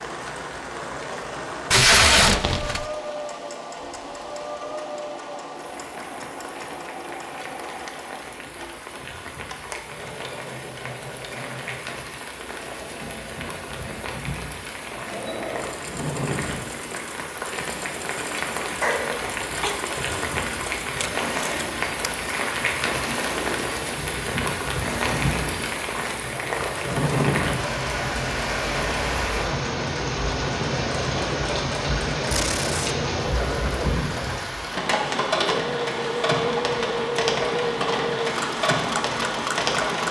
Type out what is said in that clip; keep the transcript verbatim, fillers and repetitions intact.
(no speech)